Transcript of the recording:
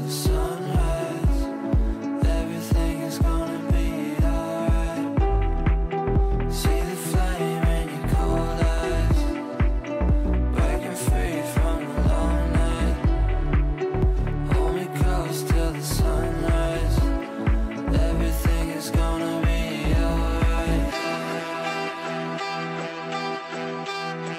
sunrise, everything is gonna be alright. See the flame in your cold eyes, breaking free from the long night. Hold me close till the sunrise, everything is gonna be alright.